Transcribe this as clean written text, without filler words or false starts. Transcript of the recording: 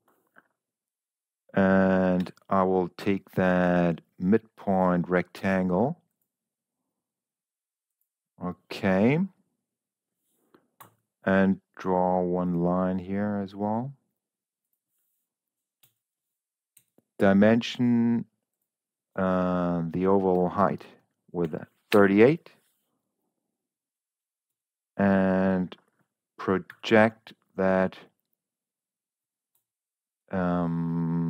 And I will take that midpoint rectangle. Okay. And draw one line here as well. Dimension the overall height with 38. And project that